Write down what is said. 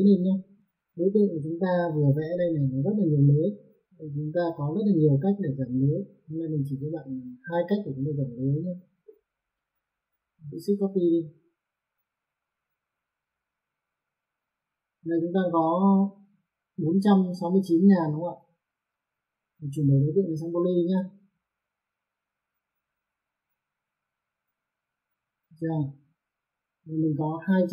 lên nhé. Đối tượng của chúng ta vừa vẽ đây này có rất là nhiều lưới. Chúng ta có rất là nhiều cách để giảm lưới. Hôm nay mình chỉ cho bạn 2 cách để chúng ta giảm lưới nhé. Shift copy đi. Đây chúng ta có 469.000 đúng không ạ? Mình chuyển đổi đối tượng này sang poly nhé. Mình có 2